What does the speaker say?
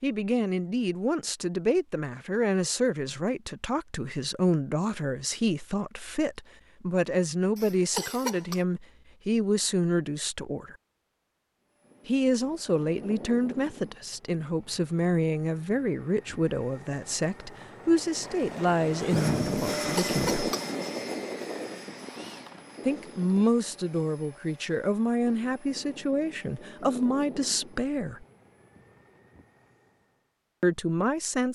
He began indeed once to debate the matter and assert his right to talk to his own daughter as he thought fit, but as nobody seconded him, he was soon reduced to order. He is also lately turned Methodist in hopes of marrying a very rich widow of that sect, whose estate lies in another part of the kingdom. Think, most adorable creature, of my unhappy situation, of my despair. To my sense,